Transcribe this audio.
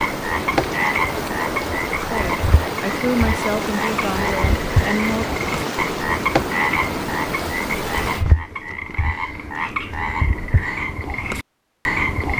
I threw myself into the gondola and hoped.